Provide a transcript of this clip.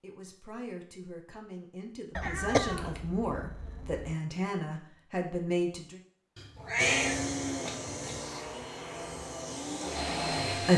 It was prior to her coming into the possession of more that Aunt Hannah had been made to drink.